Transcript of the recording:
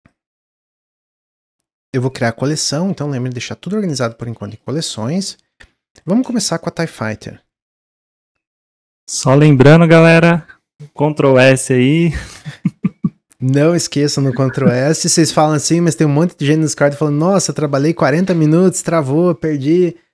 Eu vou criar a coleção, então lembre de deixar tudo organizado por enquanto em coleções. Vamos começar com a TIE Fighter. Só lembrando, galera, Ctrl S aí. Não esqueçam no Ctrl S. Vocês falam assim, mas tem um monte de gente no Discord falando, nossa, trabalhei 40 minutos, travou, perdi.